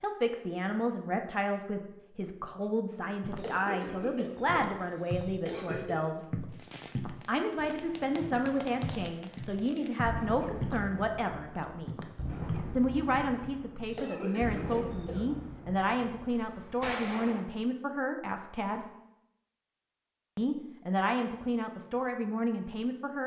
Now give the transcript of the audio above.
He'll fix the animals and reptiles with his cold scientific eye, so they'll be glad to run away and leave us to ourselves. I'm invited to spend the summer with Aunt Jane, so you need to have no concern whatever about me. Then will you write on a piece of paper that the mare is sold to me, and that I am to clean out the store every morning in payment for her? Asked Tad. And that I am to clean out the store every morning in payment for her?